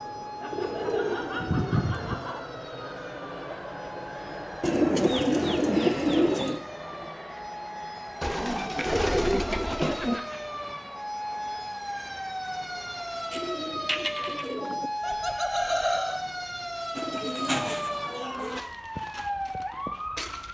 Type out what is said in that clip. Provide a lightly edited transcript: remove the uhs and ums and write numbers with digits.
(no speech)